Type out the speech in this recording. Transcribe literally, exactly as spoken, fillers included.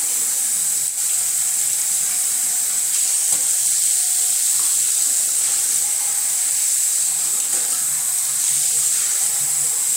(no speech)